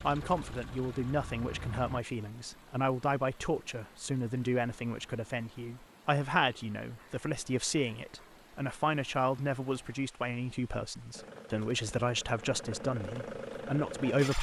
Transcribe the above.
I am confident you will do nothing which can hurt my feelings, and I will die by torture sooner than do anything which could offend you. I have had, you know, the felicity of seeing it, and a finer child never was produced by any two persons, which is that I should have justice done me, and not to be overpowered